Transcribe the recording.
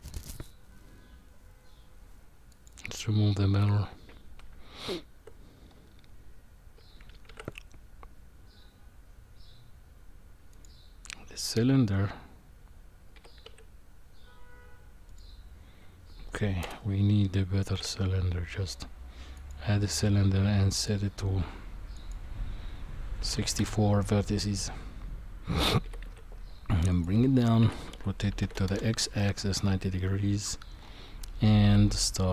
Let's remove the mirror. The cylinder. Okay, we need a better cylinder. Just add a cylinder and set it to 64 vertices. And bring it down, rotate it to the x-axis 90 degrees, and start